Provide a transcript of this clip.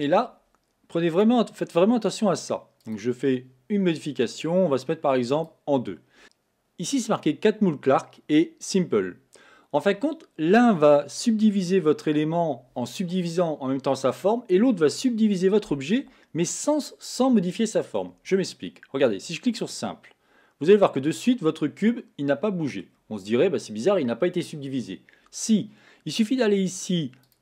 Et là, faites vraiment attention à ça. Donc je fais une modification, on va se mettre par exemple en 2. Ici, c'est marqué cat moule Clark et simple. En fin de compte, l'un va subdiviser votre élément en subdivisant en même temps sa forme et l'autre va subdiviser votre objet mais sans modifier sa forme. Je m'explique. Regardez, si je clique sur simple, vous allez voir que de suite, votre cube, il n'a pas bougé. On se dirait, c'est bizarre, il n'a pas été subdivisé. Si, il suffit d'aller ici